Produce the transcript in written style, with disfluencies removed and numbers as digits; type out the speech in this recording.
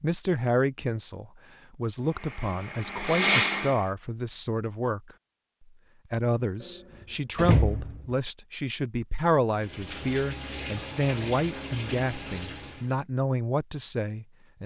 Mr. Harry Kinsell was looked upon as quite a star for this sort of work. At others she trembled lest she should be paralyzed with fear and stand white and gasping, not knowing what to say